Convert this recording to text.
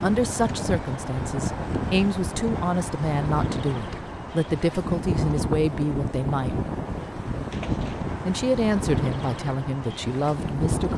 Under such circumstances, Ames was too honest a man not to do it, let the difficulties in his way be what they might. And she had answered him by telling him that she loved Mr.